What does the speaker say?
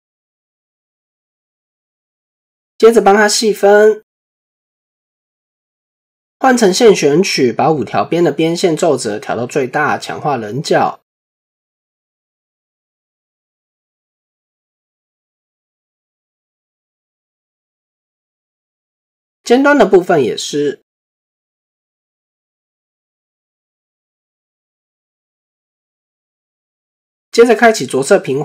接着帮它细分，换成线选取，把5条边的边线皱褶调到最大，强化棱角。尖端的部分也是。接着开启着色平